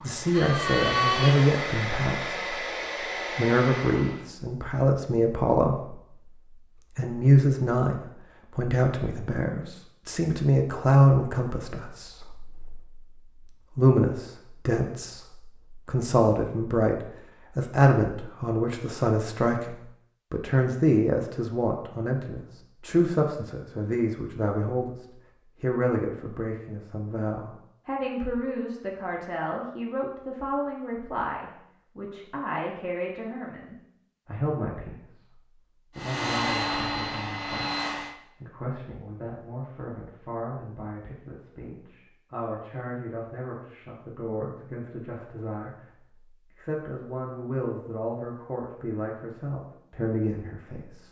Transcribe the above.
The sea I sail has never yet been Pallas. Minerva breathes, and pilots me Apollo, and Muses 9 point out to me the bears. It seems to me a cloud encompassed us, luminous, dense, consolidated, and bright as adamant on which the sun is striking, but turns thee, as 'tis wont, on emptiness. True substances are these which thou beholdest, here relegate for breaking of some vow. Having perused the cartel, he wrote the following reply, which I carried to Hermann. I held my peace, but my desire was contemplating my thoughts, and questioning with that more fervent far than by articulate speech. Our charity doth never shut the doors against a just desire, except as one who wills that all her court be like herself. Turned again her face.